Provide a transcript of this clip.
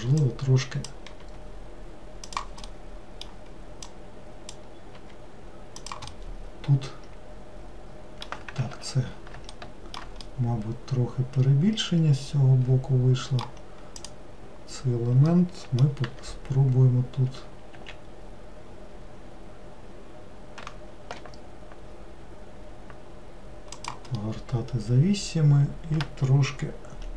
Можливо, трошки. Тут, так, це, мабуть, трохи перебільшення з цього боку вийшло. Цей елемент ми спробуємо тут погортати завісями і трошки